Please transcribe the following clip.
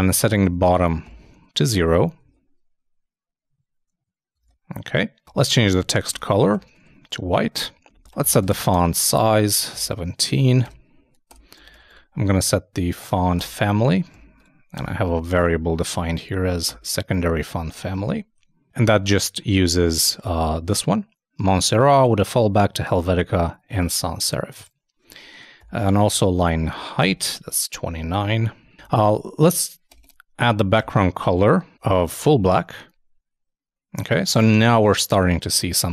and setting the bottom to 0. Okay, let's change the text color to white. Let's set the font size 17. I'm going to set the font family, and I have a variable defined here as secondary font family. And that just uses this one, Montserrat, with a fallback to Helvetica and sans serif. And also line height, that's 29. Let's add the background color of full black. Okay, so now we're starting to see some